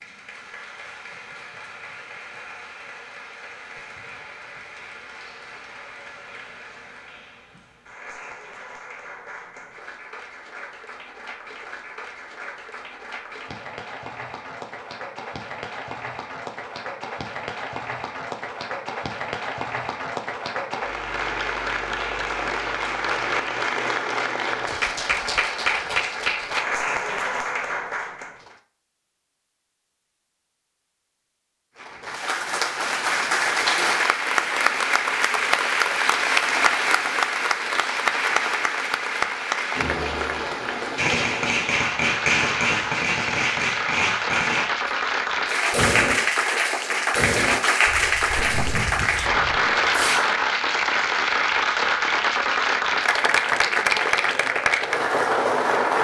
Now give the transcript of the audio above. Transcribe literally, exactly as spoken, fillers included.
(no speech)